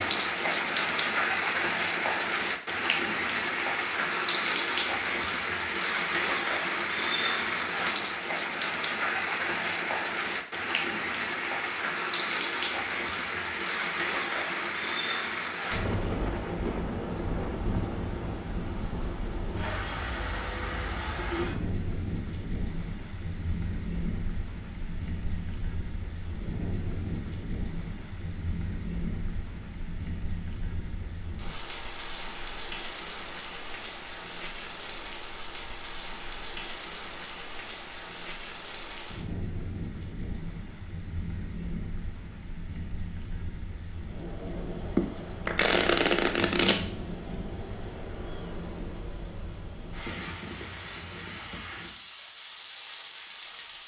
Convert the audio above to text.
(no speech)